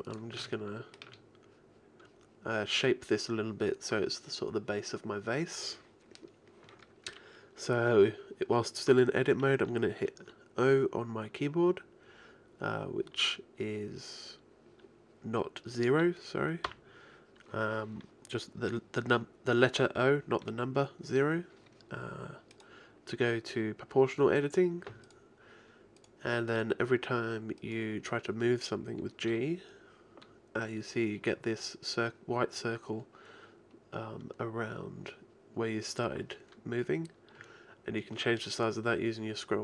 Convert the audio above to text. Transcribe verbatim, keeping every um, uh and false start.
I'm just gonna uh, shape this a little bit so it's the sort of the base of my vase. So whilst still in edit mode, I'm gonna hit O on my keyboard, uh, which is not zero, sorry. Um, just the the num the letter O, not the number zero. Uh, to go to proportional editing, and then every time you try to move something with G, uh, you see you get this cir white circle um, around where you started moving, and you can change the size of that using your scroll